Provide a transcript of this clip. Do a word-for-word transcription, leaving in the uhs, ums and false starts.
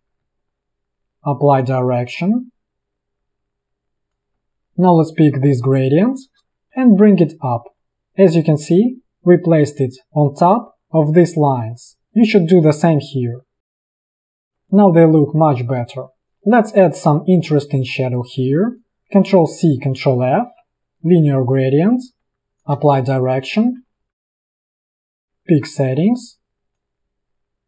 Apply direction. Now let's pick this gradient and bring it up. As you can see, we placed it on top of these lines. You should do the same here. Now they look much better. Let's add some interesting shadow here. control C, control F, linear gradient, apply direction, pick settings,